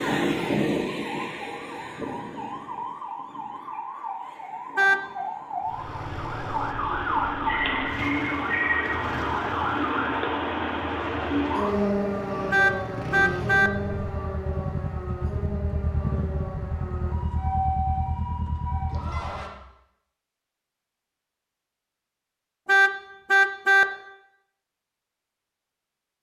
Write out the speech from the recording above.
(no speech)